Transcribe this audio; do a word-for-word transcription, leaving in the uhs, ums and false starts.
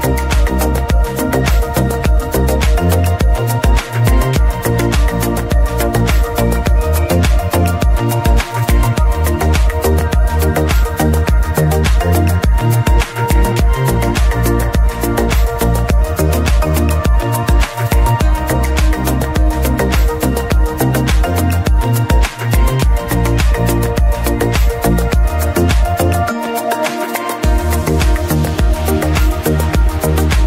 (no speech)